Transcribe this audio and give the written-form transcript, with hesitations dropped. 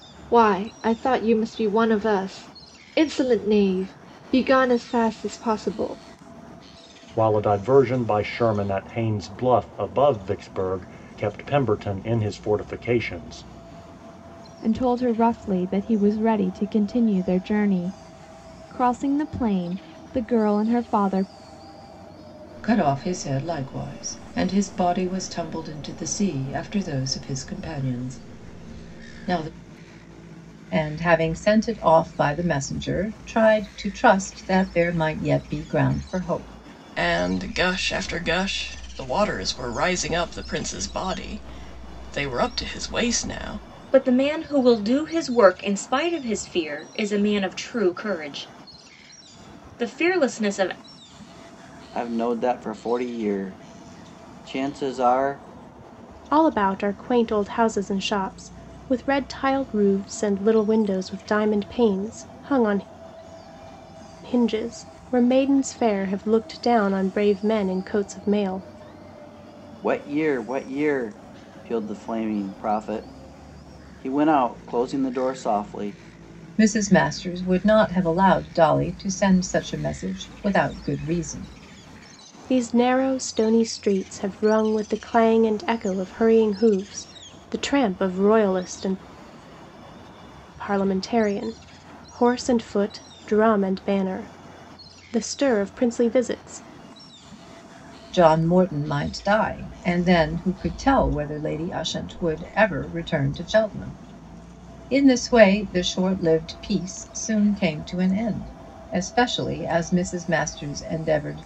Why, I thought you must be one of us. Insolent knave, be gone as fast as possible." While a diversion by Sherman at Haines' Bluff above Vicksburg kept Pemberton in his fortifications, and told her roughly that he was ready to continue their journey. Crossing the plain, the girl and her father cut off his head likewise, and his body was tumbled into the sea after those of his companions. And having sent it off by the messenger, tried to trust that there might yet be ground for hope. And gush after gush, the waters were rising up the prince's body. They were up to his waist now. But the man who will do his work in spite of his fear is a man of true courage. The fearlessness of I've known that for 40 years. Chances are all about are quaint old houses and shops, with red tiled roofs and little windows with diamond panes hung on hinges, where maidens fair have looked down on brave men in coats of mail. What year, pealed the flaming prophet. He went out, closing the door softly. Mrs. Masters would not have allowed Dolly to send such a message without good reason. These narrow, stony streets have rung with the clang and echo of hurrying hoofs, the tramp of royalist and parliamentarian, horse and foot, drum and banner, the stir of princely visits. John Morton might die, and then who could tell whether Lady Ushant would ever return to Cheltenham? In this way the short-lived peace soon came to an end, especially as Mrs. Masters endeavored